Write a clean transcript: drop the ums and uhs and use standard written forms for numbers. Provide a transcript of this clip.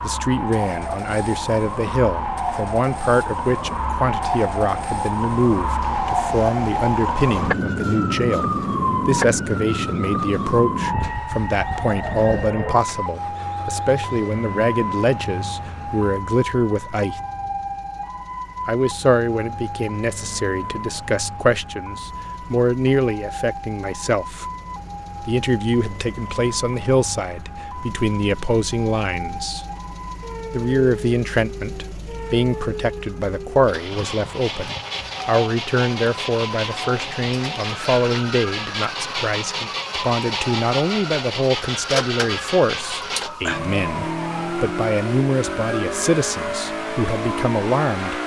The street ran on either side of the hill, from one part of which a quantity of rock had been removed to form the underpinning of the new jail. This excavation made the approach from that point all but impossible, especially when the ragged ledges were aglitter with ice. I was sorry when it became necessary to discuss questions more nearly affecting myself. The interview had taken place on the hillside between the opposing lines. The rear of the entrapment, being protected by the quarry, was left open. Our return, therefore, by the first train on the following day did not surprise him, responded to not only by the whole constabulary force, 8 men, but by a numerous body of citizens who had become alarmed